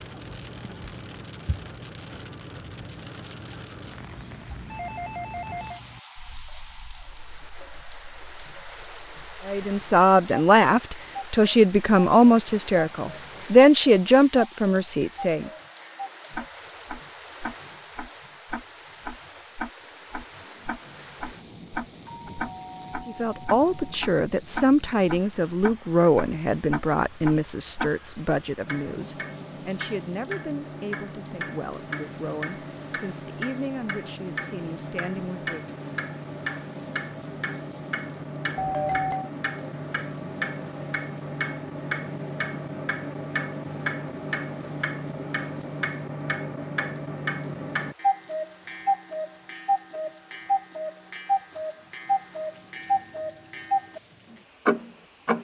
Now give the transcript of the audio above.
And sobbed and laughed till she had become almost hysterical. Then she had jumped up from her seat, saying, she felt all but sure that some tidings of Luke Rowan had been brought in Mrs. Sturt's budget of news, and she had never been able to think well of Luke Rowan since the evening on which she had seen him standing with Luke.